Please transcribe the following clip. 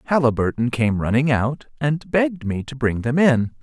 Halliburton came running out and begged me to bring them in.